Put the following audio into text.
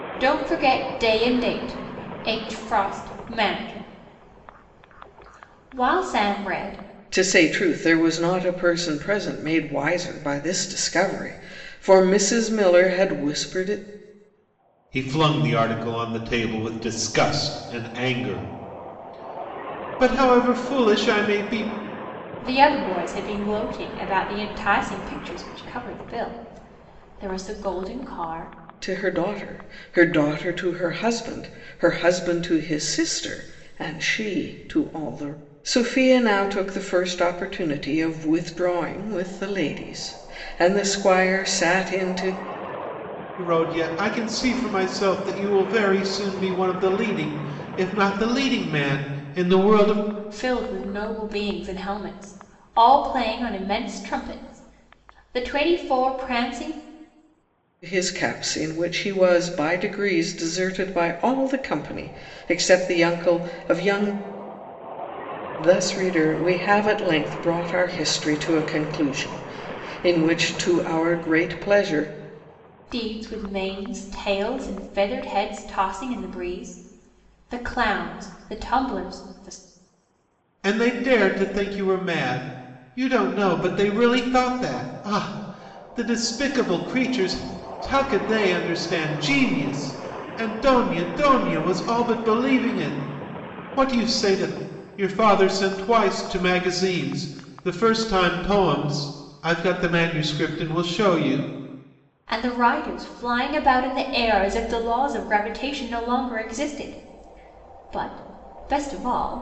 Don't forget day and date. H. Frost, Manager. While Sam read, to say truth, there was not a person present made wiser by this discovery, for Mrs. Miller had whispered it. He flung the article on the table with disgust and anger. But however foolish I may be... The other boys had been gloating about the enticing pictures which covered the bill. There was the golden car to her daughter to her husband to his sister, and she to all the... Sophia now took the first opportunity of withdrawing with the ladies, and the squire sat into... Rhodia, I can see for myself that you will very soon be one of the leading, if not the leading man, in the world of... Filled with noble beings in helmets, all playing on immense trumpets. The 24 prancing... His caps, in which he was by degrees deserted by all the company, except the uncle of young... Thus, reader, we have at length brought our history to a conclusion, in which, to our great pleasure, deeds with manes, tails, and feathered heads tossing in the breeze, the clowns, the tumblers, And they dared to think you were mad. You don't know, but they really thought that. Ah, the despicable creatures, how could they understand genius? And Doña was all but believing it. What do you say to them? Your father sent twice to magazines. The first time poems. I've got the manuscript and will show you. And the writers flying about in the air as if the laws of gravitation no longer existed. But, best of all,